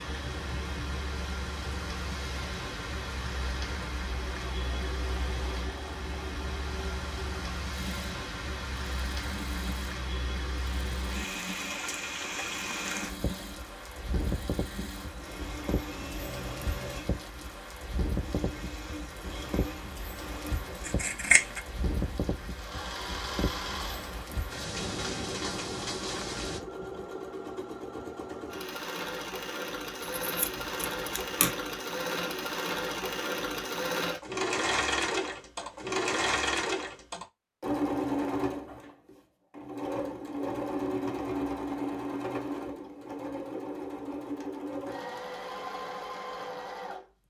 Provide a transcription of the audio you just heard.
(no speech)